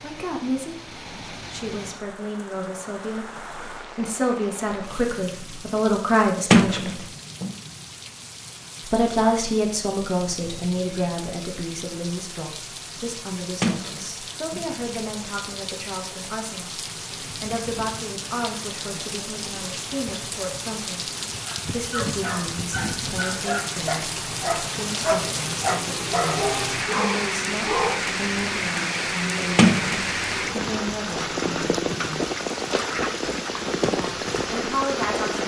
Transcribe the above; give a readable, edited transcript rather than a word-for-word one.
Wake up, Missy, she whispered, leaning over Sylvia. And Sylvia sat up quickly, with a little cry of astonishment. But at last he had swum across it and made a grab at a piece of Lizzie's frock, just under the surface. Sylvia heard the men talking of the Charleston arsenal, and of the Battery's arms which were to be taken on the steamer to Fort Sumter. This was good news, and his parents were afraid. James and they slept and moved around and lay down, but they never came back. And Polly back onto